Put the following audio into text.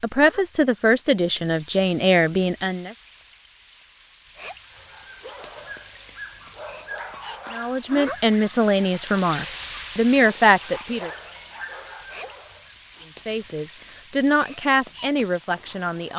A preface to the first edition of Jane Eyre being unnecessary. Acknowledgement and miscellaneous remark. The mere fact that Peter faces did not cast any reflection on the